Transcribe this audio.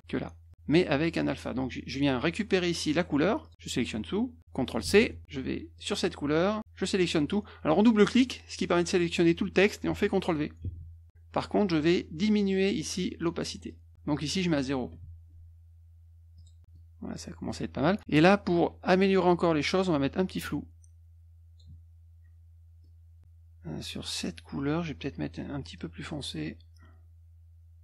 que là, mais avec un alpha. Donc je viens récupérer ici la couleur, je sélectionne tout, CTRL-C, je vais sur cette couleur, je sélectionne tout. Alors on double-clique, ce qui permet de sélectionner tout le texte, et on fait CTRL-V. Par contre, je vais diminuer ici l'opacité. Donc ici, je mets à 0. Voilà, ça commence à être pas mal. Et là, pour améliorer encore les choses, on va mettre un petit flou. Sur cette couleur, je vais peut-être mettre un petit peu plus foncé.